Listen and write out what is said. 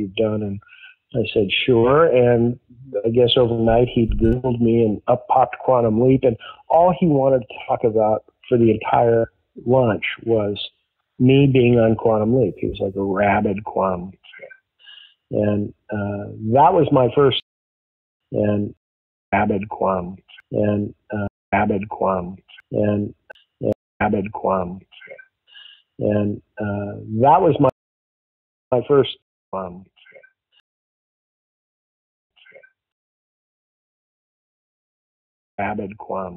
you've done. And I said, sure. And I guess overnight he'd Googled me and up popped Quantum Leap. And all he wanted to talk about for the entire lunch was me being on Quantum Leap. He was like a rabid Quantum Leap fan. And that was my first rabid Quantum Leap fan. Rabid Quantum Leap fan. Rabid Quantum Leap fan. And that was my first Quantum Leap fan. Rabid Quantum